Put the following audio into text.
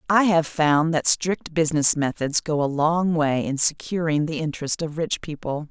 I have found that strict business methods go a long way in securing the interest of rich people.